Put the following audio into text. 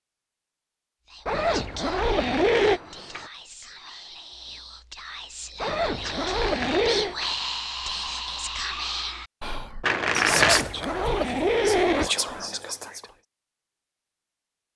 They want to kill you. You will die slowly. Beware, death is coming.